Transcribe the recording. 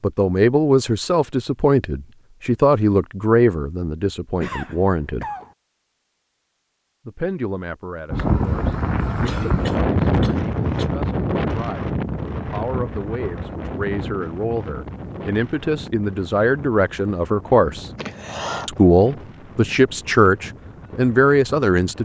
But though Mabel was herself disappointed, she thought he looked graver than the disappointment warranted. The pendulum apparatus, of course, the power of the waves which raise her and roll her, an impetus in the desired direction of her course. School, the ship's church, and various other institutions